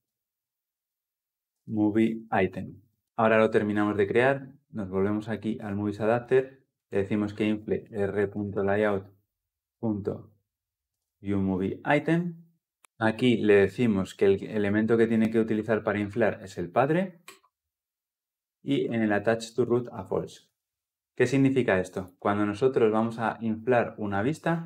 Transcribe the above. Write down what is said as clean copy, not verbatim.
Movie Item. Ahora lo terminamos de crear, nos volvemos aquí al Movies Adapter, le decimos que infle r.layout.viewMovieItem. Aquí le decimos que el elemento que tiene que utilizar para inflar es el padre y en el Attach to Root a False. ¿Qué significa esto? Cuando nosotros vamos a inflar una vista,